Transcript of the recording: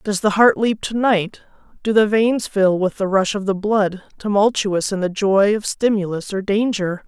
Does the heart leap tonight? Do the veins fill with the rush of the blood, tumultuous in the joy of stimulus or danger?